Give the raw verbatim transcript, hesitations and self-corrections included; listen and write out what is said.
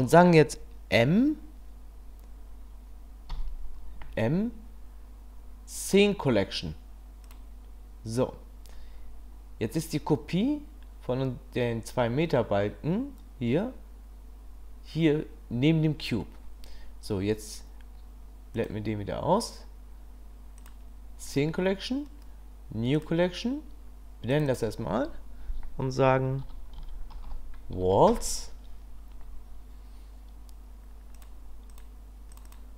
und sagen jetzt M, M, Scene Collection. So, jetzt ist die Kopie von den zwei Meter Balken hier, hier neben dem Cube. So, jetzt blenden wir den wieder aus. Scene Collection, New Collection, wir nennen das erstmal und sagen Walls